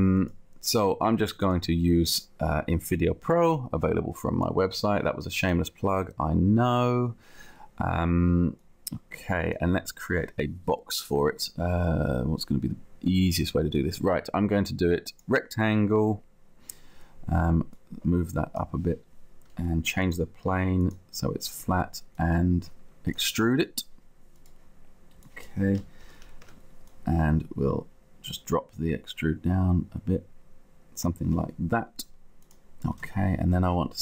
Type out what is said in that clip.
So I'm just going to use InVideo Pro, available from my website. That was a shameless plug, I know. Okay, and let's create a box for it. What's going to be the easiest way to do this? Right, I'm going to do it rectangle. Move that up a bit and change the plane so it's flat and extrude it. Okay, and we'll just drop the extrude down a bit, something like that. Okay, and then I want to